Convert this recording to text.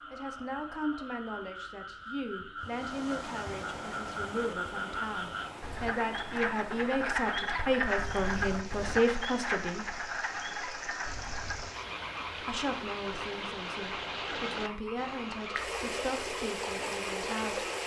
It has now come to my knowledge that you lent him your carriage on his removal from town, and that you have even accepted papers from him for safe custody. A shopman was in something. But when Pierre entered, he stopped speaking and went out.